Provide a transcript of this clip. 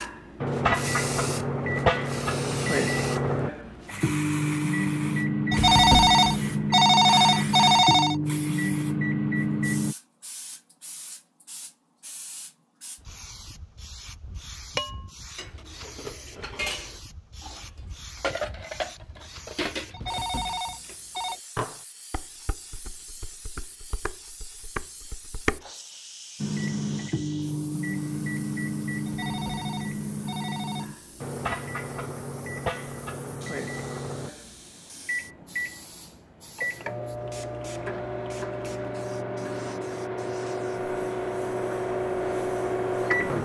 (no speech)